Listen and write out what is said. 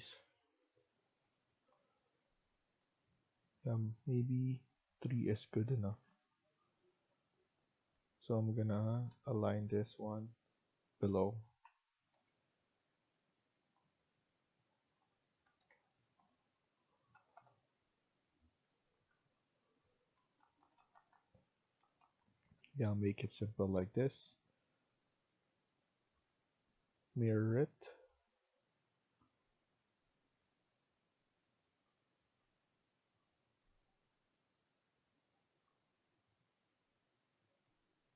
Maybe 3 is good enough. So I'm gonna align this one below. I'll make it simple like this. Mirror it.